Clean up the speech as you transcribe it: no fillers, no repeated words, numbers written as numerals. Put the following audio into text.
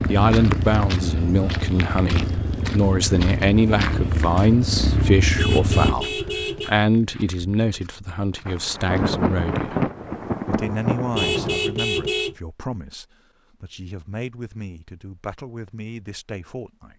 The island abounds in milk and honey, nor is there any lack of vines, fish, or fowl, and it is noted for the hunting of stags and roe deer. But in any wise have remembrance of your promise that ye have made with me to do battle with me this day fortnight.